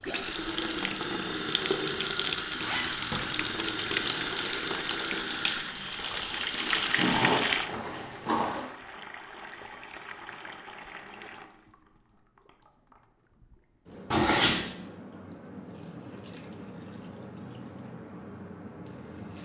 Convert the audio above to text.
(no speech)